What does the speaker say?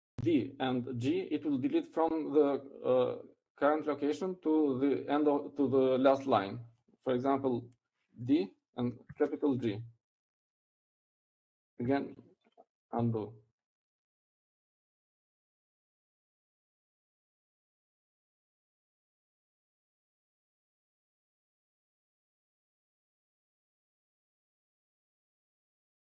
D and G, it will delete from the current location to the end of to the last line. For example, D and capital G. Again, undo.